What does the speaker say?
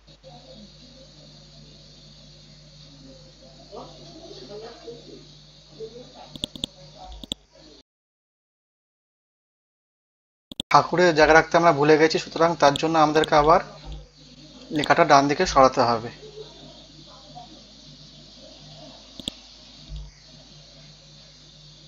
ঠাকুরের জায়গা রাখতে আমরা ভুলে গেছি, সুতরাং তার জন্য আমাদেরকে আবার লেখাটা ডান দিকে সরাতে হবে।